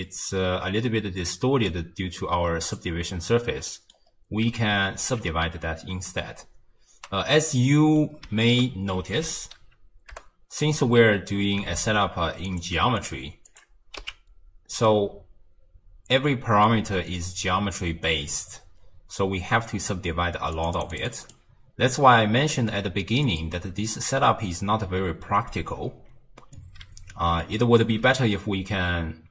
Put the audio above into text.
it's a little bit distorted due to our subdivision surface. We can subdivide that instead. As you may notice, since we're doing a setup in geometry, so every parameter is geometry based. So we have to subdivide a lot of it. That's why I mentioned at the beginning that this setup is not very practical. It would be better if we can